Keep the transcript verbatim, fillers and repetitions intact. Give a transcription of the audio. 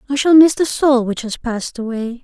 I shall miss the soul which has passed away.